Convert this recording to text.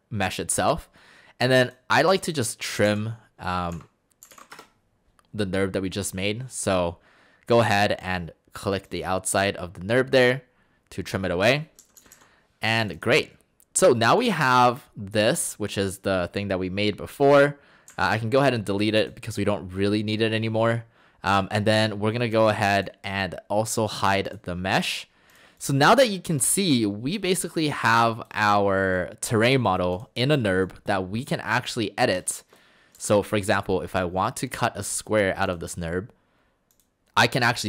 mesh itself. And then I like to just trim the NURB that we just made. So go ahead and click the outside of the NURB there to trim it away. And great. So now we have this, which is the thing that we made before. I can go ahead and delete it because we don't really need it anymore. And then we're going to go ahead and also hide the mesh. So now that you can see, we basically have our terrain model in a NURB that we can actually edit. So for example, if I want to cut a square out of this NURB, I can actually